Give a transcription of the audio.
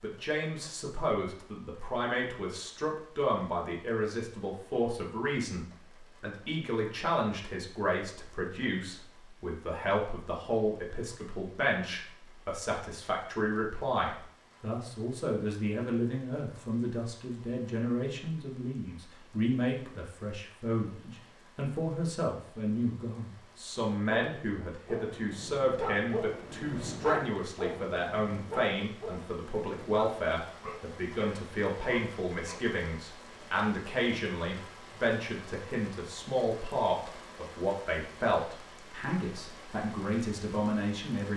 But James supposed that the primate was struck dumb by the irresistible force of reason, and eagerly challenged his Grace to produce, with the help of the whole episcopal bench, a satisfactory reply. Thus also does the ever-living earth from the dust of dead generations of leaves remake the fresh foliage, and for herself a new God. Some men who had hitherto served him but too strenuously for their own fame and for the public welfare had begun to feel painful misgivings, and occasionally ventured to hint a small part of what they felt. Haggis, that greatest abomination every